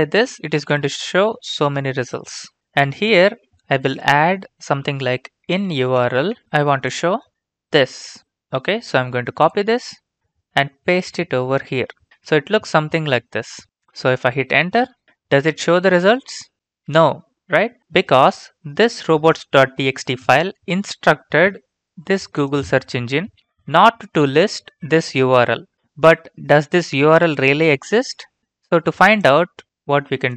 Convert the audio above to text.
this, it is going to show so many results. And here I will add something like in URL. I want to show this. Okay, so I'm going to copy this and paste it over here. So it looks something like this. So if I hit enter, does it show the results? No, right? Because this robots.txt file instructed this Google search engine not to list this URL. But does this URL really exist? So to find out, what we can